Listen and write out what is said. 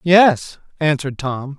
"Yes," answered Tom.